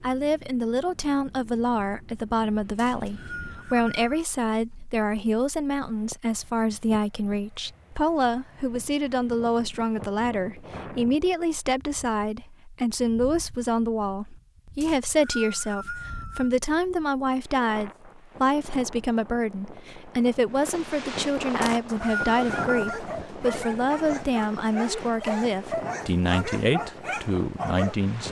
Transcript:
I live in the little town of Villar at the bottom of the valley, where on every side there are hills and mountains as far as the eye can reach. Paula, who was seated on the lowest rung of the ladder, immediately stepped aside, and soon Louis was on the wall. You have said to yourself, from the time that my wife died, life has become a burden, and if it wasn't for the children I would have died of grief, but for love of them I must work and live. 1998 to 19